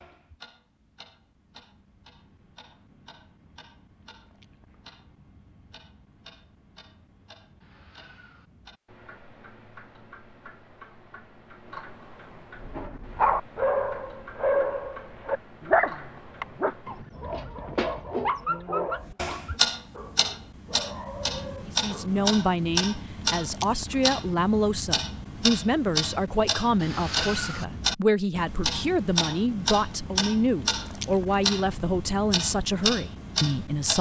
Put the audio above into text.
Species known by name as Ostrea lamellosa, whose members are quite common off Corsica. Where he had procured the money, God only knew, or why he left the hotel in such a hurry. In a